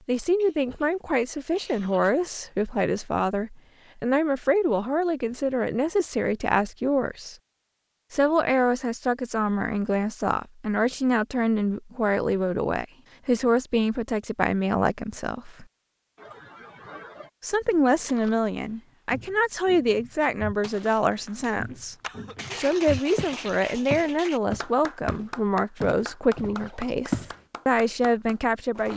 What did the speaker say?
"They seem to think mine quite sufficient, Horace," replied his father, "and I am afraid will hardly consider it necessary to ask yours." Several arrows had struck his armor and glanced off, and Archie now turned and quietly rode away, his horse being protected by a man like himself. "Something less than $1 million. I cannot tell you the exact numbers of dollars and cents. Some good reason for it, and they are nonetheless welcome," remarked Rose, quickening her pace. "That I should have been captured by